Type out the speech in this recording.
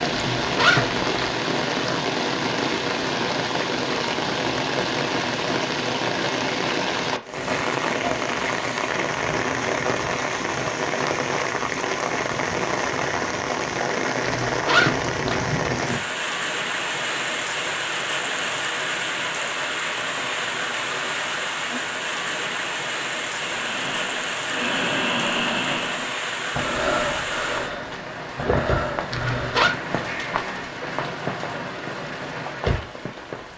(no speech)